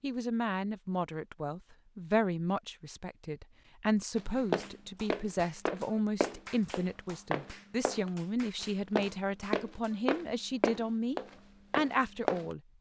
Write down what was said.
He was a man of moderate wealth, very much respected, and supposed to be possessed of almost infinite wisdom. This young woman, if she had made her attack upon him as she did on me, and after all,